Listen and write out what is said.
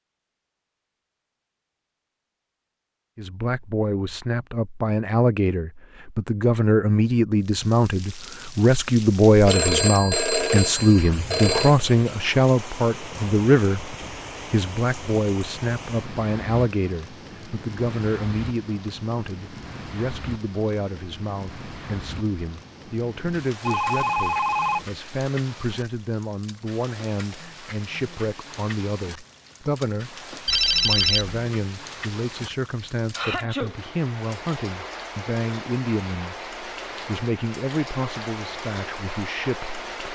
His black boy was snapped up by an alligator, but the governor immediately dismounted, rescued the boy out of his mouth, and slew him. In crossing a shallow part of the river, his black boy was snapped up by an alligator, but the governor immediately dismounted, rescued the boy out of his mouth, and slew him. The alternative was dreadful, as famine presented them on the one hand and shipwreck on the other. Governor Mynheer Vanian relates a circumstance that happened to him while hunting. Vang Indiaman was making every possible dispatch with his ship